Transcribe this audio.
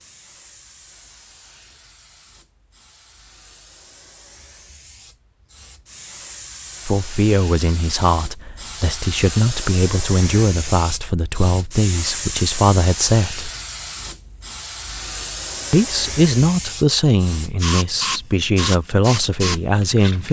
For fear was in his heart, lest he should not be able to endure the fast for the 12 days which his father had set. This is not the same in this species of philosophy as in